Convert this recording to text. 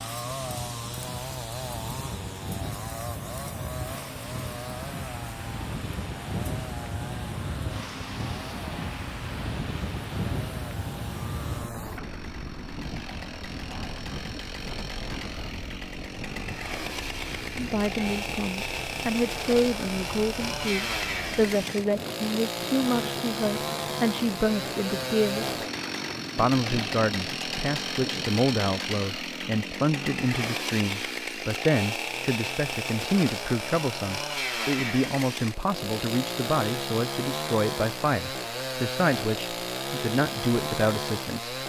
By the moonstone, and had stayed in her golden sea, the recollection was too much to her, and she burst into tears. Bottom of his garden, past which the Moldau flowed, and plunged it into the stream. But then, should the spectre continue to prove troublesome, it would be almost impossible to reach the body so as to destroy it by fire, besides which he could not do it without assistance.